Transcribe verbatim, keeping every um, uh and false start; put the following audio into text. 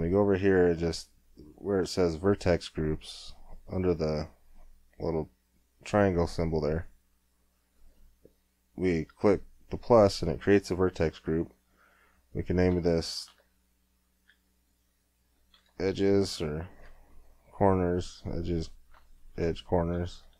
We go over here, just where it says vertex groups, under the little triangle symbol there. We click the plus and it creates a vertex group. We can name this edges or corners, edges, edge, corners,